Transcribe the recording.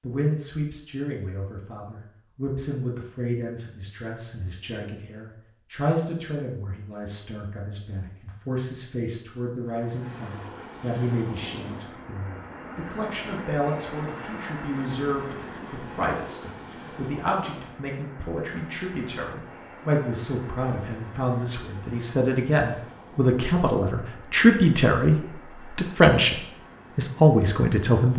The wind sweeps jeeringly over father, whips him with the frayed ends of his dress and his jagged hair, tries to turn him where he lies stark on his back, and force his face toward the rising sun, that he may be shamed the more. The collection of ballads will in future be reserved for private study, with the object of making poetry tributary. Wegg was so proud of having found this word that he said it again, with a capital letter. Tributary to friendship is always going to tell him